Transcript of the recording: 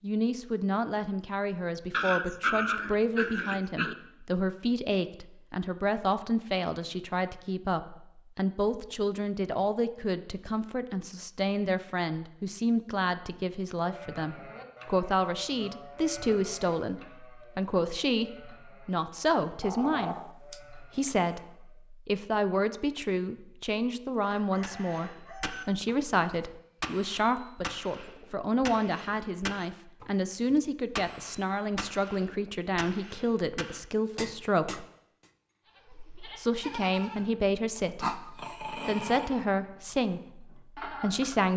Eunice would not let him carry her as before, but trudged bravely behind him, though her feet ached and her breath often failed as she tried to keep up. And both children did all they could to comfort and sustain their friend, who seemed glad to give his life for them. Quoth Al-Rashid, "This too is stolen." And quoth she, "Not so, 'tis mine." He said, "If thy words be true, change the rhyme once more." And she recited. It was sharp but short, for Onawandah had his knife, and as soon as he could get the snarling, struggling creature down, he killed it with a skillful stroke. So she came, and he bade her sit, then said to her, "Sing." And she sang